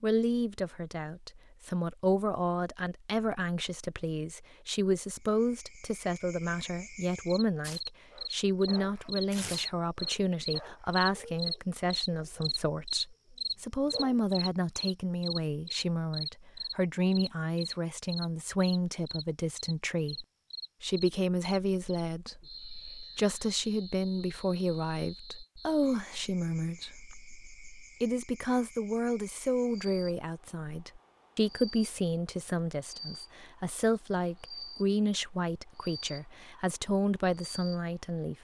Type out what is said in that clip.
Relieved of her doubt, somewhat overawed and ever anxious to please, she was disposed to settle the matter, yet womanlike, she would not relinquish her opportunity of asking a concession of some sort. "Suppose my mother had not taken me away," she murmured, her dreamy eyes resting on the swaying tip of a distant tree. She became as heavy as lead, just as she had been before he arrived. "Oh," she murmured, "it is because the world is so dreary outside." She could be seen to some distance, a sylph-like, greenish-white creature, as toned by the sunlight and leaf